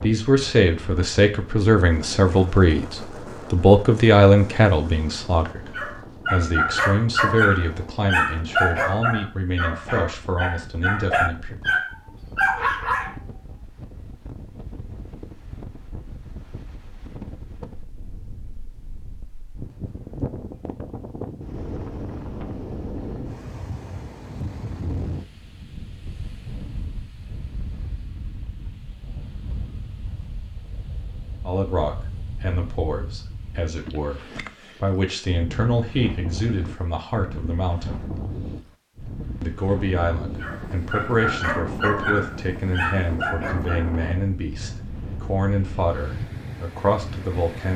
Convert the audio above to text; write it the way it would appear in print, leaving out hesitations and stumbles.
These were saved for the sake of preserving the several breeds, the bulk of the island cattle being slaughtered, as the extreme severity of the climate ensured all meat remaining fresh for almost an indefinite period. Solid rock, and the pores, as it were, by which the internal heat exuded from the heart of the mountain, the Gourbi Island, and preparations were forthwith taken in hand for conveying man and beast, corn and fodder, across to the volcanic